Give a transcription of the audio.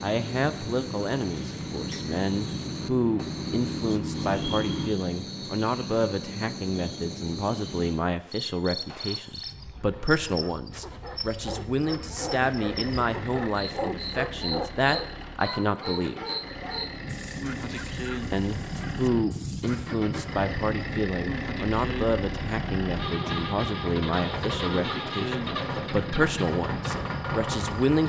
I have political enemies, of course, men who, influenced by party feeling, are not above attacking methods and possibly my official reputation. But personal ones, wretches willing to stab me in my home life and affections, that I cannot believe. And who, influenced by party feeling, are not above attacking methods and possibly my official reputation. But personal ones, wretches willing